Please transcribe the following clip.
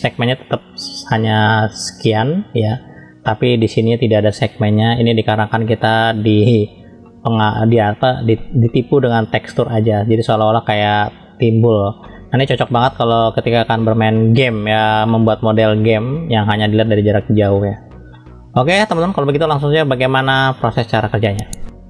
segmennya tetap hanya sekian ya, tapi di sini tidak ada segmennya. Ini dikarenakan kita ditipu dengan tekstur aja, jadi seolah-olah kayak timbul. Ini cocok banget kalau ketika akan bermain game ya, membuat model game yang hanya dilihat dari jarak jauh ya. Oke teman-teman, kalau begitu langsung saja bagaimana proses cara kerjanya.